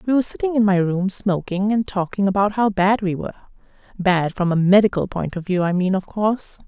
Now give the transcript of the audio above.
We were sitting in my room smoking and talking about how bad we were. Bad from a medical point of view, I mean, of course.